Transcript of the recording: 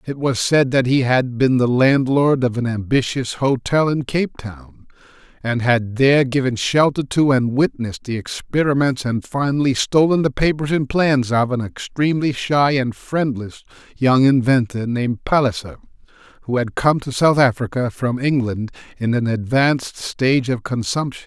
It was said that he had been the landlord of an ambitious hotel in Cape Town, and had there given shelter to and witnessed the experiments and finally stolen the papers and plans of an extremely shy and friendless young inventor named Palliser, who had come to South Africa from England in an advanced stage of consumption.